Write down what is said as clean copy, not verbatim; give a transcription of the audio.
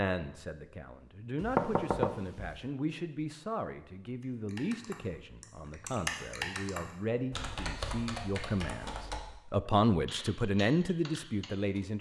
"And," said the calendar, "do not put yourself in a passion. We should be sorry to give you the least occasion. On the contrary, we are ready to receive your commands." Upon which, to put an end to the dispute, the ladies